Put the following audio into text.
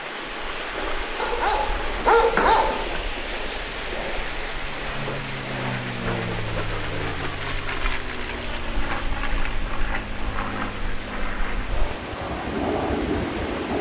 (no speech)